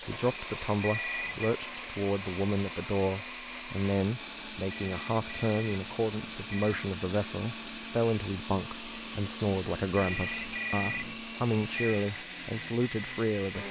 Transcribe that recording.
He dropped the tumbler, lurched toward the woman at the door, and then, making a half-turn in accordance with the motion of the vessel, fell into his bunk and snored like a grampus. Humming cheerily, and saluted Frere with a